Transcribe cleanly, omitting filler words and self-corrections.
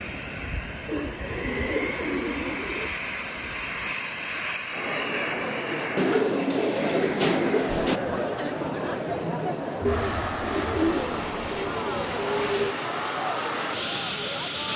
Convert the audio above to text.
(no speech)